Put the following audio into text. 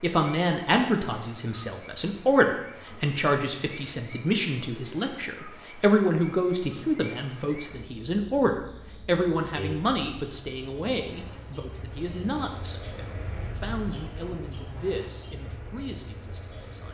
If a man advertises himself as an orator and charges 50 cents admission to his lecture, everyone who goes to hear the man votes that he is an orator. Everyone having money but staying away votes that he is not of such value. The founding element of this in the freest existing